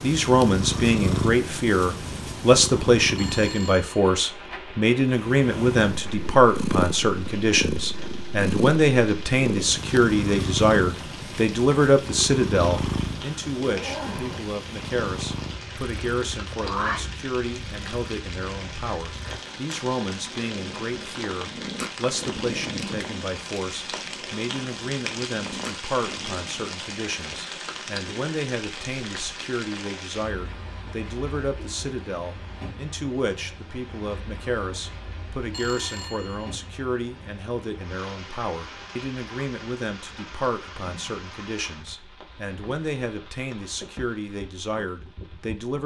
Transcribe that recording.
These Romans, being in great fear, lest the place should be taken by force, made an agreement with them to depart upon certain conditions. And when they had obtained the security they desired, they delivered up the citadel, into which the people of Machaerus put a garrison for their own security and held it in their own power. These Romans, being in great fear, lest the place should be taken by force, made an agreement with them to depart upon certain conditions. And when they had obtained the security they desired, they delivered up the citadel, into which the people of Machaerus put a garrison for their own security and held it in their own power. They made an agreement with them to depart upon certain conditions. And when they had obtained the security they desired, they delivered